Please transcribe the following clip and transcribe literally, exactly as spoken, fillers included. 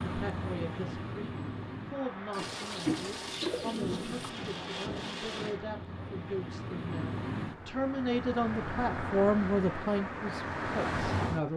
halfway of history, full of nationalism, almost perpendicular and laid out for goats and men, terminated on the platform where the plank was placed. Another